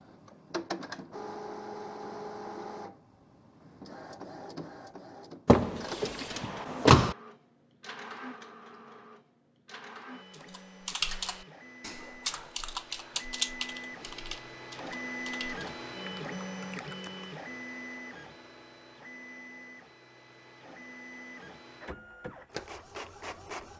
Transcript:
(no speech)